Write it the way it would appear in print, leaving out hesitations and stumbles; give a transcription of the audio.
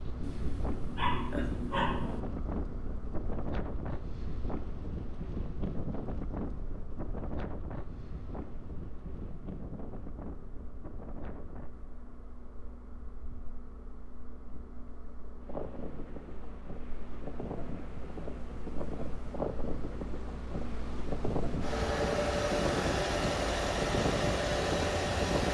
(no speech)